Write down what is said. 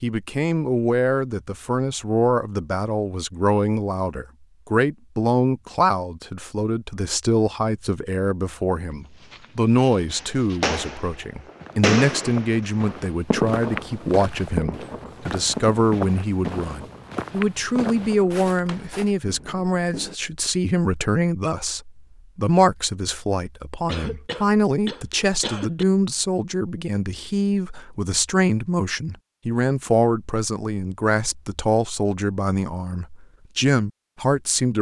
He became aware that the furnace roar of the battle was growing louder. Great blown clouds had floated to the still heights of air before him. The noise, too, was approaching. In the next engagement, they would try to keep watch of him, to discover when he would run. It would truly be a worm if any of his comrades should see him returning thus, the marks of his flight upon him. Finally, the chest of the doomed soldier began to heave with a strained motion. He ran forward presently and grasped the tall soldier by the arm. Jim, heart seemed to